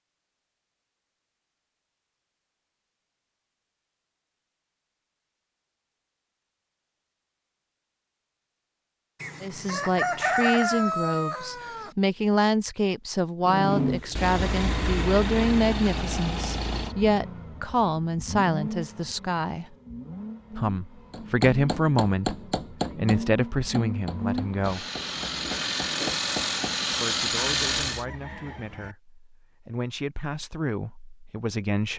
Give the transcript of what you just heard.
Places like trees and groves, making landscapes of wild, extravagant, bewildering magnificence, yet calm and silent as the sky. Forget him for a moment, and instead of pursuing him, let him go. For the door was opened wide enough to admit her, and when she had passed through, it was again shut.